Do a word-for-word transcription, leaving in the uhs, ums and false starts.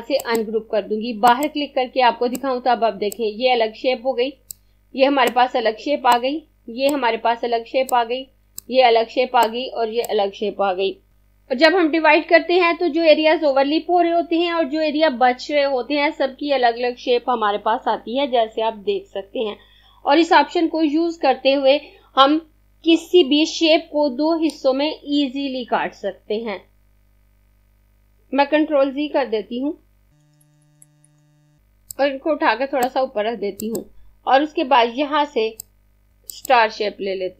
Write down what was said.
से अनग्रुप कर दूंगी। बाहर क्लिक करके आपको दिखाऊं तो अब आप देखें ये अलग शेप हो गई, ये हमारे पास अलग शेप आ गई, ये हमारे पास अलग शेप आ गई, ये अलग शेप आ गई और ये अलग शेप आ गई। और जब हम डिवाइड करते हैं तो जो एरियाज ओवरलिप हो रहे होते हैं और जो एरिया बच रहे होते हैं सबकी अलग अलग शेप हमारे पास आती है, जैसे आप देख सकते हैं। और इस ऑप्शन को यूज करते हुए हम किसी भी शेप को दो हिस्सों में इजीली काट सकते हैं। मैं कंट्रोल जी कर देती हूँ और इनको उठाकर थोड़ा सा ऊपर रख देती हूँ और उसके बाद यहाँ से स्टार शेप ले लेती हूँ।